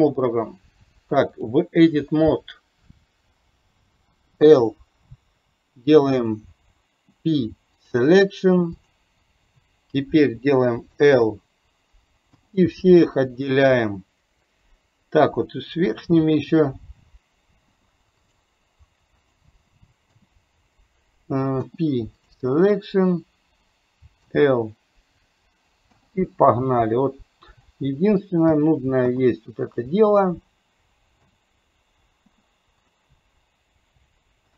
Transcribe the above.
образом. Так, в Edit Mode L делаем P Selection. Теперь делаем L и все их отделяем. Так, вот и с верхними еще P Selection, L и погнали. Вот единственное нудное есть вот это дело.